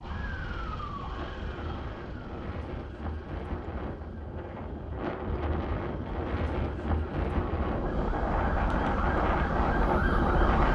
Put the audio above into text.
(no speech)